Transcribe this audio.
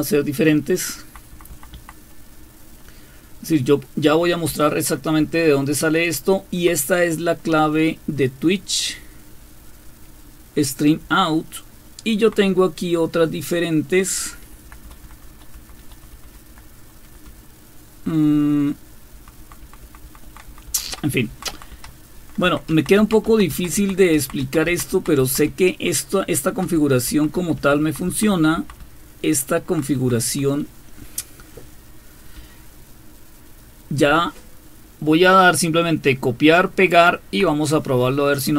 ser diferentes. Es decir, yo ya voy a mostrar exactamente de dónde sale esto, y esta es la clave de Twitch Stream Out, y yo tengo aquí otras diferentes. En fin, bueno, me queda un poco difícil de explicar esto, pero sé que esta configuración como tal me funciona. Esta configuración ya voy a dar simplemente copiar, pegar, y vamos a probarlo a ver si no